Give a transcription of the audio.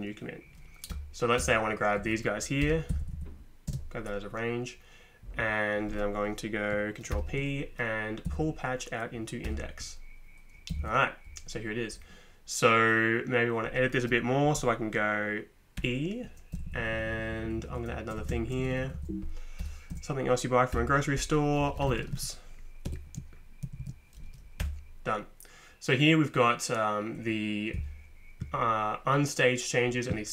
new command. So let's say I want to grab these guys here, grab that as a range, and then I'm going to go Control P and pull patch out into index. All right, so here it is. So maybe I want to edit this a bit more, so I can go E, and I'm going to add another thing here. Something else you buy from a grocery store, olives. Done. So here we've got the unstaged changes and these